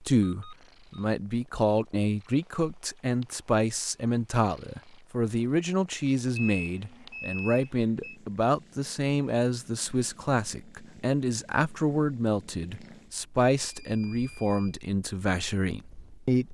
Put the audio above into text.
2 might be called a recooked and spiced Emmentaler, for the original cheese is made and ripened about the same as the Swiss classic, and is afterward melted, spiced, and reformed into Vacherin. 8